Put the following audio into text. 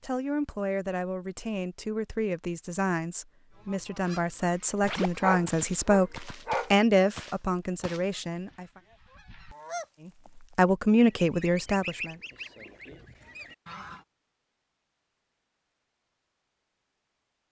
Tell your employer that I will retain 2 or 3 of these designs, Mr. Dunbar said, selecting the drawings as he spoke. And if, upon consideration, I find I will communicate with your establishment.